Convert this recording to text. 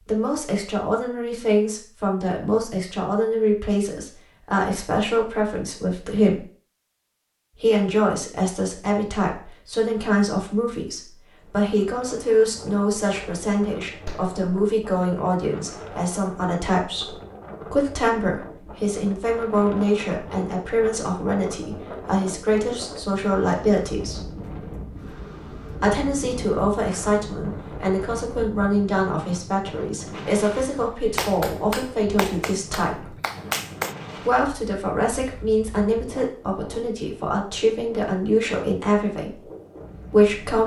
The most extraordinary things from the most extraordinary places are a special preference with him. He enjoys, as does every type, certain kinds of movies, but he constitutes no such percentage of the movie-going audience as some other types. Quick temper, his inflammable nature, and appearance of vanity are his greatest social liabilities. A tendency to over-excitement and the consequent running down of his batteries is a physical pitfall often fatal to this type. Wealth to the thoracic means unlimited opportunity for achieving the unusual in everything, which